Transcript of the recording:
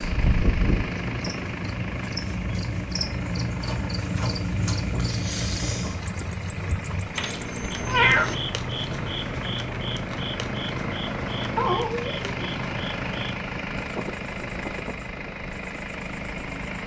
(no speech)